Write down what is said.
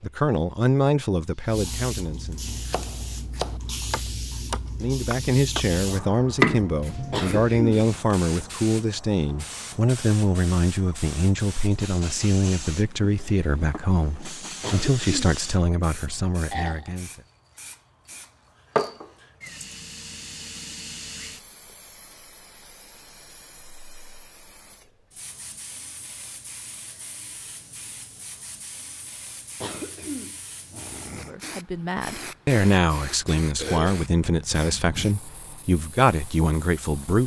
The colonel, unmindful of the pallid countenance, leaned back in his chair with arms akimbo, regarding the young farmer with cool disdain. One of them will remind you of the angel painted on the ceiling of the Victory Theater back home, until she starts telling about her summer at Narragansett. Had been mad. There now, exclaimed the squire with infinite satisfaction. You've got it, you ungrateful brute.